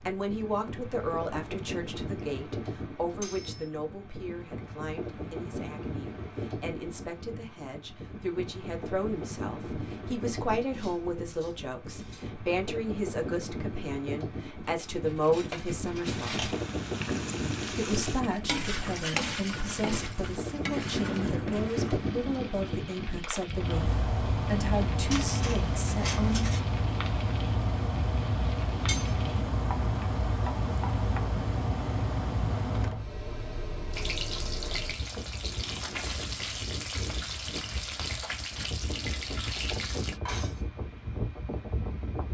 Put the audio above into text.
And when he walked with the Earl after church to the gate, over which the noble peer had climbed in his agony, and inspected the hedge through which he had thrown himself, he was quite at home with his little jokes, bantering his august companion as to the mode of his somersault. It was thatched with heather, and possessed but a single chimney that rose but little above the apex of the roof, and had 2 stakes set on